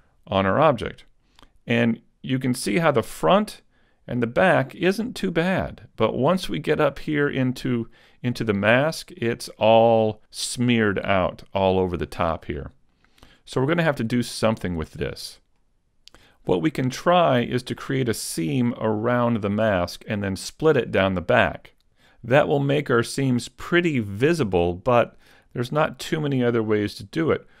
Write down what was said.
on our object. And you can see how the front and the back isn't too bad, but once we get up here into the mask, it's all smeared out all over the top here. So we're going to have to do something with this. What we can try is to create a seam around the mask and then split it down the back. That will make our seams pretty visible, but there's not too many other ways to do it.